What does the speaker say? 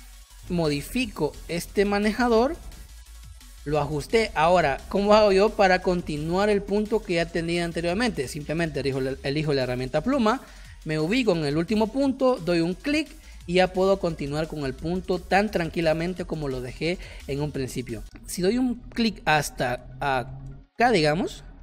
modifico este manejador, lo ajusté. Ahora, ¿cómo hago yo para continuar el punto que ya tenía anteriormente? Simplemente elijo la herramienta pluma, me ubico en el último punto, doy un clic y ya puedo continuar con el punto tan tranquilamente como lo dejé en un principio. Si doy un clic hasta acá, digamos,